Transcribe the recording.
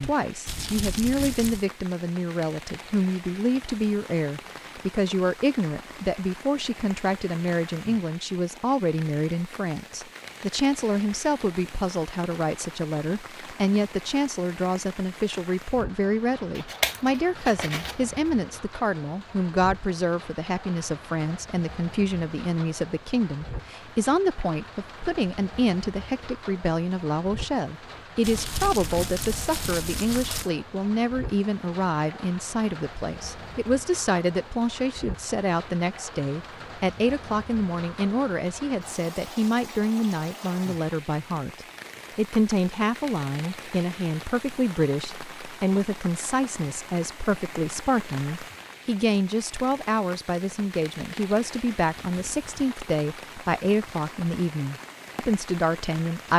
Twice, you have nearly been the victim of a near relative whom you believe to be your heir, because you are ignorant that before she contracted a marriage in England she was already married in France. The Chancellor himself would be puzzled how to write such a letter, and yet the Chancellor draws up an official report very readily. My dear cousin, His Eminence the Cardinal, whom God preserve for the happiness of France and the confusion of the enemies of the kingdom, is on the point of putting an end to the hectic rebellion of La Rochelle. It is probable that the succor of the English fleet will never even arrive in sight of the place. It was decided that Planchet should set out the next day at 8 o'clock in the morning in order, as he had said, that he might during the night learn the letter by heart. It contained half a line, in a hand perfectly British, and with a conciseness as perfectly Spartan. He gained just 12 hours by this engagement. He was to be back on the 16th day by 8 o'clock in the evening. Happens to D'Artagnan,